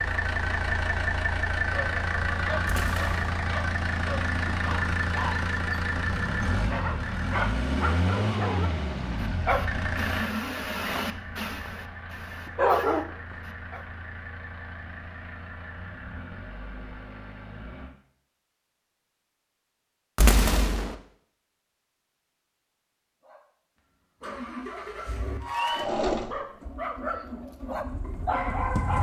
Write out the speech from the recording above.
(no speech)